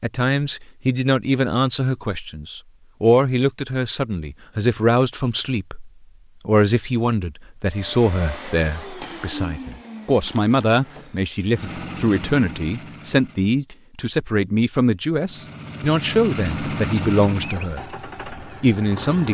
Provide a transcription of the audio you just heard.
At times he did not even answer her questions, or he looked at her suddenly as if roused from sleep, or as if he wondered that he saw her there beside him. Of course, my mother, may she live through eternity, sent thee to separate me from the Jewess? Not show, then, that he belongs to her, even in some degree.